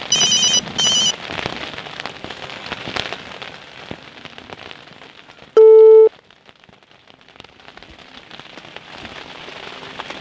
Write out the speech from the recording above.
(no speech)